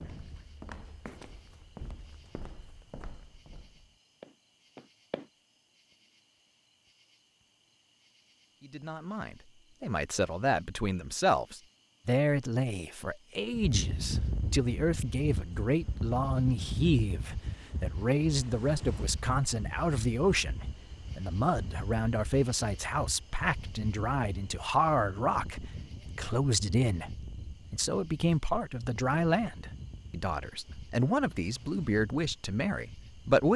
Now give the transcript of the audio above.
He did not mind. They might settle that between themselves. There it lay for ages, till the earth gave a great long heave that raised the rest of Wisconsin out of the ocean, and the mud around our Favosite's house packed and dried into hard rock and closed it in, and so it became part of the dry land. Daughters, and one of these Bluebeard wished to marry, but